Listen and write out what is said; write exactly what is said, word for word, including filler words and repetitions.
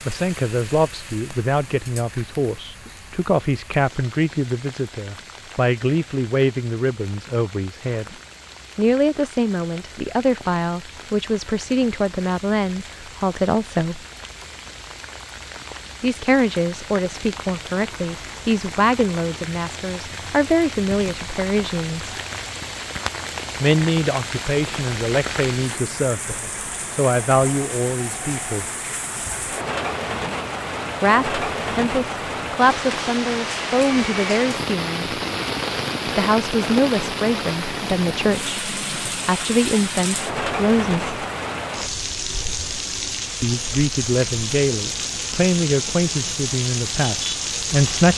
Masenka Veslovsky, without getting off his horse, took off his cap and greeted the visitor by gleefully waving the ribbons over his head. Nearly at the same moment, the other file, which was proceeding toward the Madeleine, halted also. These carriages, or to speak more correctly, these wagon-loads of maskers, are very familiar to Parisians. Men need occupation and Alexei needs a circle, so I value all these people. Wrath, tempest, claps of thunder foamed to the very ceiling. The house was no less fragrant than the church. After the incense, roses. He greeted Levin gaily, claiming acquaintance with him in the past, and snatched